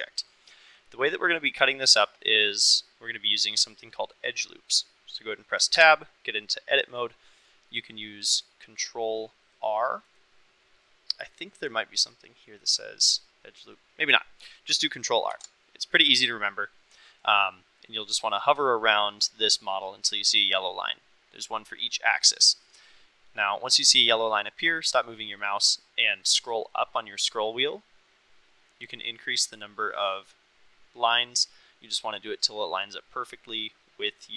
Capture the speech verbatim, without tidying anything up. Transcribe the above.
project. The way that we're going to be cutting this up is we're going to be using something called edge loops. So go ahead and press tab, get into edit mode. You can use control R. I think there might be something here that says edge loop. Maybe not. Just do control R. It's pretty easy to remember. Um, and you'll just want to hover around this model until you see a yellow line. There's one for each axis. Now, once you see a yellow line appear, stop moving your mouse and scroll up on your scroll wheel. You can increase the number of lines. You just want to do it till it lines up perfectly with